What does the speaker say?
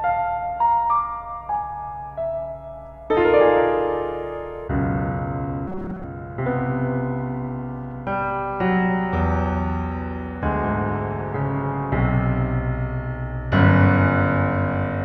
(no speech)